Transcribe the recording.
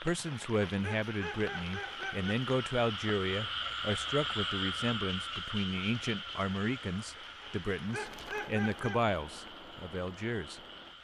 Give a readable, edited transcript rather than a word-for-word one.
Persons who have inhabited Brittany and then go to Algeria are struck with the resemblance between the ancient Armoricans, the Britons, and the Kabyles of Algiers.